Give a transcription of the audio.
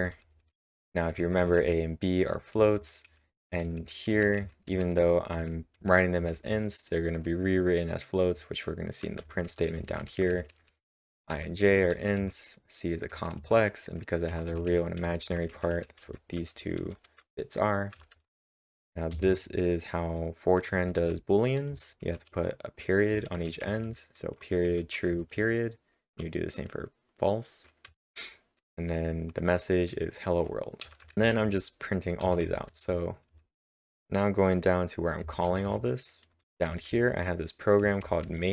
Now, if you remember, A and B are floats, and here, even though I'm writing them as ints, they're going to be rewritten as floats, which we're going to see in the print statement down here. I and J are ints, C is a complex, and because it has a real and imaginary part, that's what these two bits are. Now, this is how Fortran does Booleans. You have to put a period on each end, so period, true, period. You do the same for false. And then the message is hello world. And then I'm just printing all these out. So now going down to where I'm calling all this. Down here, I have this program called make.